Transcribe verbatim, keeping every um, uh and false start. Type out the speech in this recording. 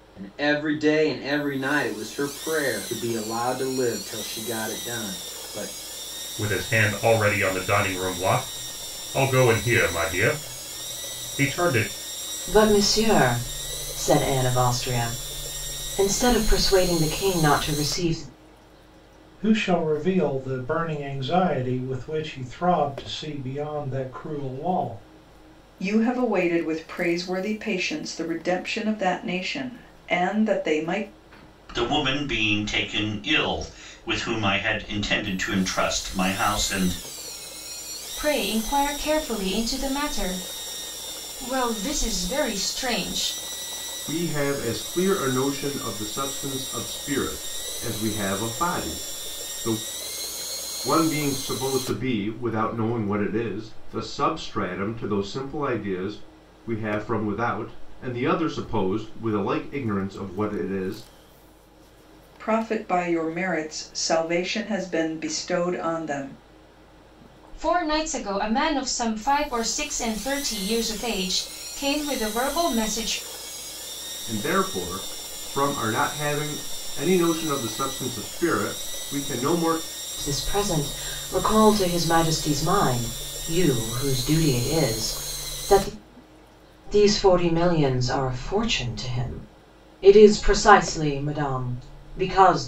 And every day and every night it was her prayer to be allowed to live till she got it done. But with his hand already on the dining room lock, "I'll go in here, my dear." He turned it. "But, monsieur," said Anne of Austria, "instead of persuading the king not to receive..." Who shall reveal the burning anxiety with which he throbbed to see beyond that cruel wall? "You have awaited with praiseworthy patience the redemption of that nation, and that they might..." "The woman being taken ill, with whom I had intended to entrust my house and..." "Pray inquire carefully into the matter." "Well, this is very strange." "We have as clear a notion of the substance of spirit as we have of body. The one being supposed to be, without knowing what it is, the substratum to those simple ideas we have from without, and the other supposed, with a like ignorance of what it is..." "Profit by your merits, salvation has been bestowed on them." "Four nights ago, a man of some five or six and thirty years of age came with a verbal message..." "And therefore, from our not having any notion of the substance of spirit, we can no more..." "This present recall to His Majesty's mind, you, whose duty it is, that th these forty millions are a fortune to him." "It is precisely, madame, because